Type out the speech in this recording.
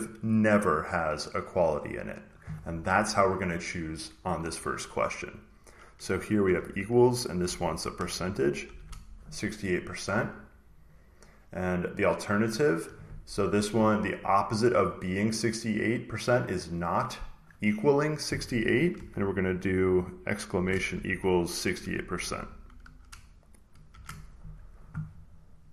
never has a quality in it. And that's how we're going to choose on this first question. So here we have equals, and this one's a percentage, 68%. And the alternative, so this one, the opposite of being 68% is not equaling 68. And we're going to do exclamation equals 68%.